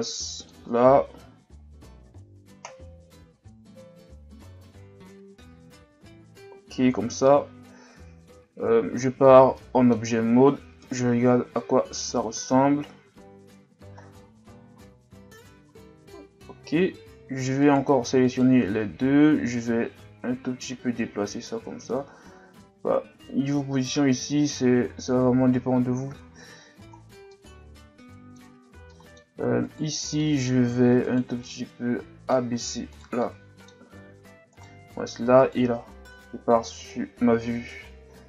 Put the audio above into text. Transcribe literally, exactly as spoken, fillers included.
là. Ok, comme ça. Euh, je pars en objet mode. Je regarde à quoi ça ressemble. Ok, je vais encore sélectionner les deux. Je vais un tout petit peu déplacer ça comme ça. Bah, niveau position ici, c'est ça va vraiment dépendre de vous. Euh, ici, je vais un tout petit peu abaisser là. Ouais, là et là. Je pars sur ma vue